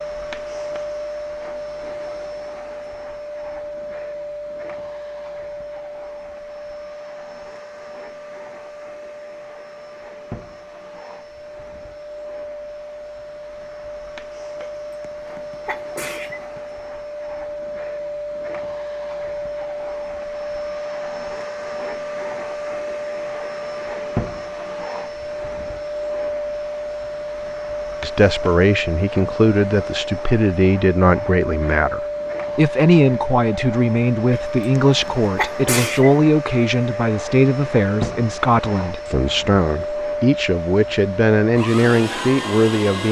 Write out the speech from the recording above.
Desperation, he concluded that the stupidity did not greatly matter. If any inquietude remained with the English court, it was solely occasioned by the state of affairs in Scotland. From stone, each of which had been an engineering feat worthy of being